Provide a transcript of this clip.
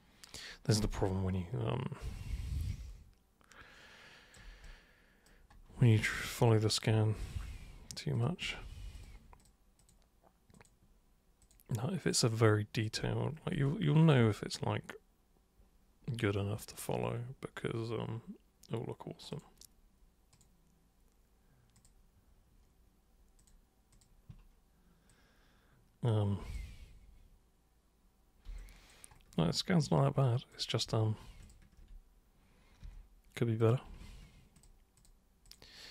This is the problem when you follow the scan too much. Now, if it's a very detailed, like you'll know if it's like good enough to follow, because it'll look awesome. No, the scan's not that bad. It's just could be better.